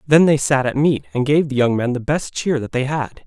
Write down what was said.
Then they sat at meat and gave the young men the best cheer that they had.